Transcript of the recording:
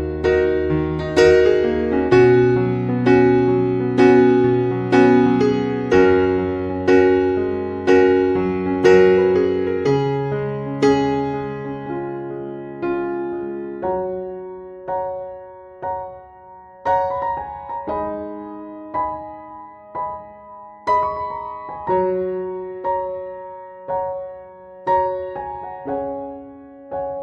(no speech)